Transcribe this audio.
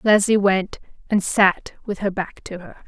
Leslie went and sat with her back to her.